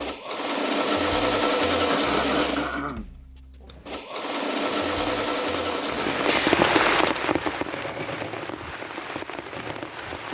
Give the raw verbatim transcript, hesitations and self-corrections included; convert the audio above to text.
(no speech)